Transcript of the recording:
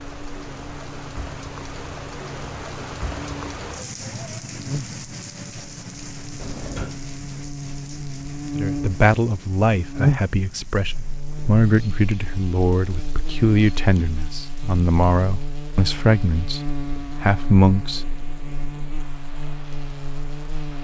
The battle of life, a happy expression. Margaret greeted her lord with peculiar tenderness on the morrow, as fragments, half monks,